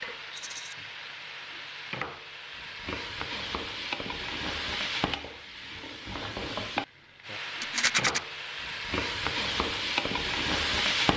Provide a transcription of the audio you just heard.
(no speech)